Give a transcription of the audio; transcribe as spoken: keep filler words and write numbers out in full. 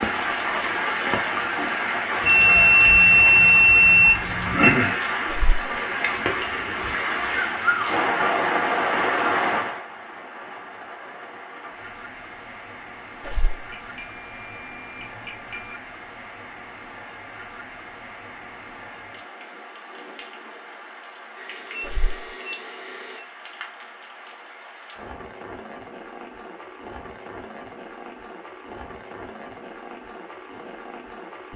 (no speech)